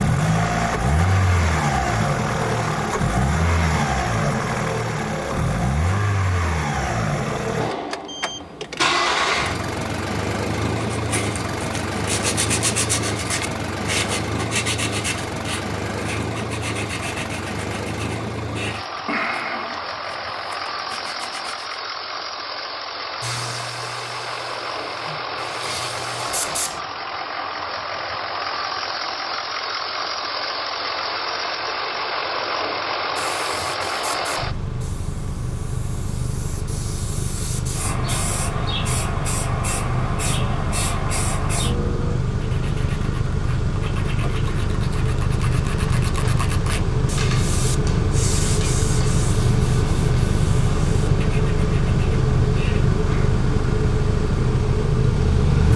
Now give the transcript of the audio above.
(no speech)